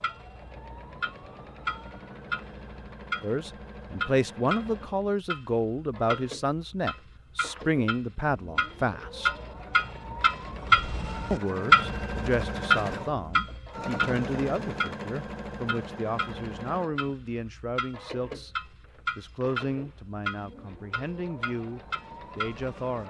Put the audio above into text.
And placed one of the collars of gold about his son's neck, springing the padlock fast. Words addressed to Sa-Thom, he turned to the other figure, from which the officers now removed the enshrouding silks, disclosing, to my now comprehending view, Dejah Thorin.